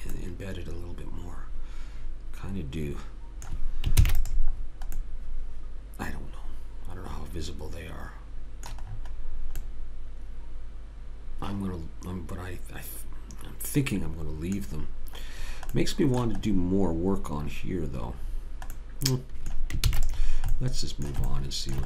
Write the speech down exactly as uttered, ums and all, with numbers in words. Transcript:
and embed it a little bit more. Kind of do. I don't know. I don't know how visible they are. I'm gonna, I'm, but I, I, I'm thinking I'm gonna leave them. Makes me want to do more work on here, though. Let's just move on and see what